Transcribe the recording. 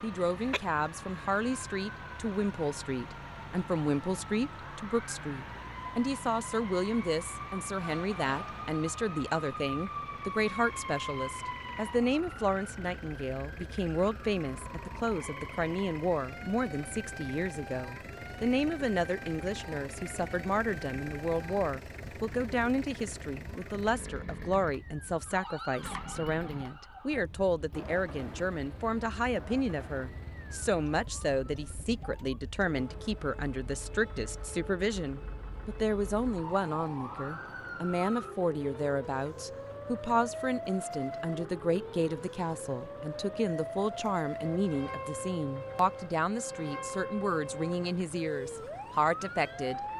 He drove in cabs from Harley Street to Wimpole Street, and from Wimpole Street to Brook Street. And he saw Sir William this, and Sir Henry that, and Mr. the other thing, the great heart specialist. As the name of Florence Nightingale became world famous at the close of the Crimean War more than 60 years ago, the name of another English nurse who suffered martyrdom in the World War will go down into history with the luster of glory and self-sacrifice surrounding it. We are told that the arrogant German formed a high opinion of her, so much so that he secretly determined to keep her under the strictest supervision. But there was only one onlooker, a man of 40 or thereabouts, who paused for an instant under the great gate of the castle and took in the full charm and meaning of the scene. Walked down the street, certain words ringing in his ears: heart affected,